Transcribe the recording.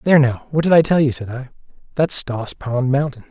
"There now, what did I tell you?" said I. "That's Stoss Pond Mountain."